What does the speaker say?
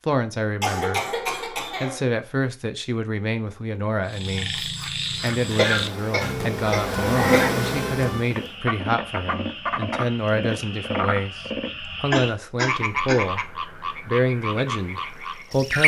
Florence, I remember, had said at first that she would remain with Leonora and me, and Edward and the girl had gone off alone, and she could have made it pretty hot for him, in 10 or a dozen different ways. Hung on a slanting pole, bearing the legend, "Old Town